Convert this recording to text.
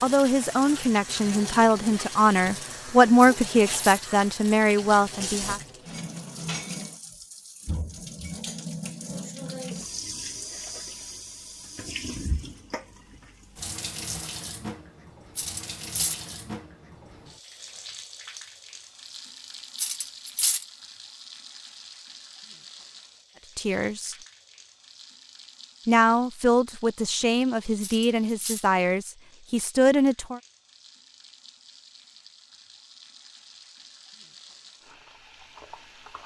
Although his own connections entitled him to honor, what more could he expect than to marry wealth and be happy? Tears. Now, filled with the shame of his deed and his desires, he stood in a torment.